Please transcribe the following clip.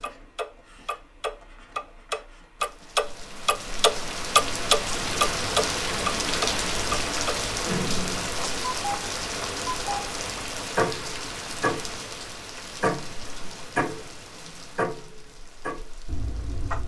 (no speech)